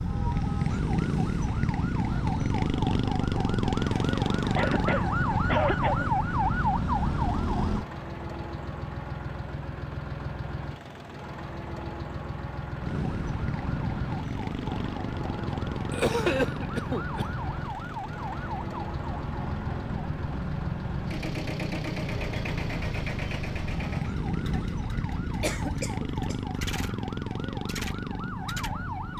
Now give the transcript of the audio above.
(no speech)